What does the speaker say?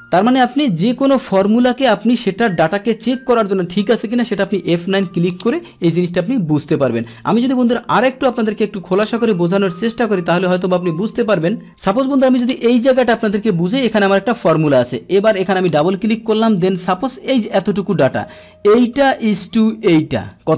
তার মানে আপনি যে কোনো ফর্মুলাকে আপনি সেটার ডাটাকে চেক করার জন্য ঠিক আছে কিনা সেটা আপনি F9 ক্লিক করে এই জিনিসটা আপনি বুঝতে পারবেন। আমি যদি বন্ধুরা আরেকটু আপনাদেরকে একটু খোলাসা করে বোঝানোর চেষ্টা করি তাহলে হয়তো আপনি বুঝতে পারবেন। সাপোজ বন্ধুরা আমি যদি এই জায়গাটা আপনাদেরকে বুঝাই, এখানে আমার একটা ফর্মুলা আছে, এবার এখানে আমি ডাবল ক্লিক করলাম, দেন সাপোজ এই এতটুকু ডাটা, এইটা ইজ টু এইটা